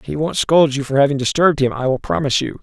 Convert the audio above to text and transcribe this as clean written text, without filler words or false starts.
He won't scold you for having disturbed him, I will promise you.